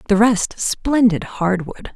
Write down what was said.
The rest splendid hardwood.